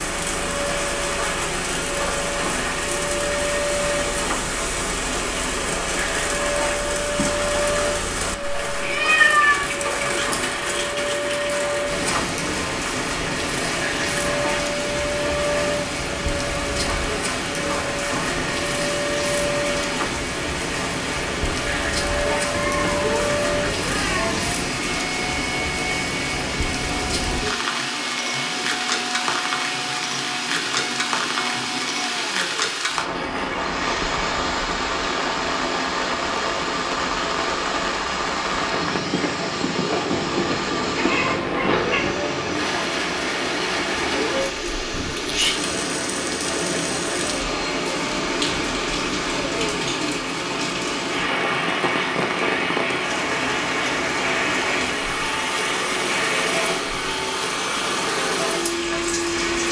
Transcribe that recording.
(no speech)